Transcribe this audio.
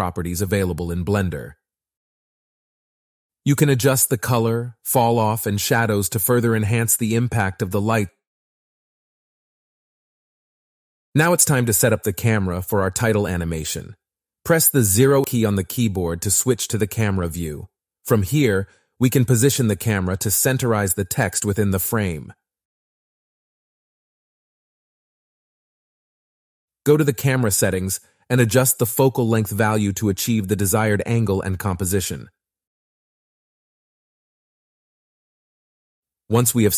properties available in Blender. You can adjust the color, fall off, and shadows to further enhance the impact of the light. Now it's time to set up the camera for our title animation. Press the 0 key on the keyboard to switch to the camera view. From here, we can position the camera to centerize the text within the frame. Go to the camera settings and adjust the focal length value to achieve the desired angle and composition. Once we have